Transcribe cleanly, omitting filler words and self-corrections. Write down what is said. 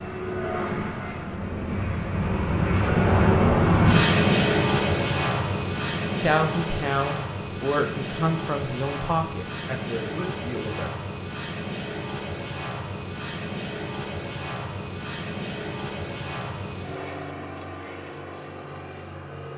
£1,000 were to come from his own pocket. At the deal with that.